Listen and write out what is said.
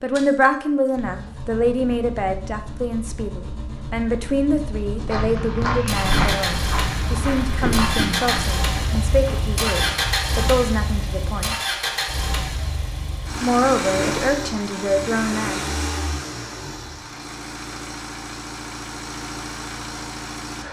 But when the bracken was enough, the lady made a bed deftly and speedily, and between the three they laid the wounded man therein, who seemed coming to insult him, and spake a few words, but those nothing to the point. Moreover, it irked him to hear a grown man.